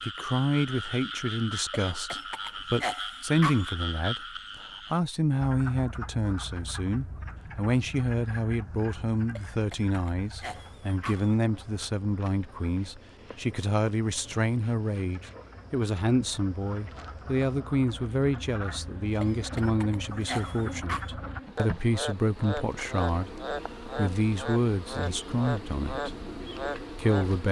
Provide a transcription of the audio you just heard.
He cried with hatred and disgust, but sending for the lad, asked him how he had returned so soon, and when she heard how he had brought home the 13 eyes and given them to the 7 blind queens, she could hardly restrain her rage. It was a handsome boy, but the other queens were very jealous that the youngest among them should be so fortunate. He had a piece of broken potsherd with these words inscribed on it: "Kill the bear."